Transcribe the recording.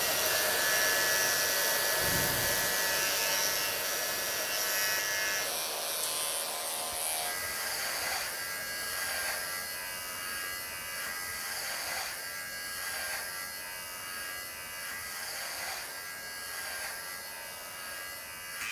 (no speech)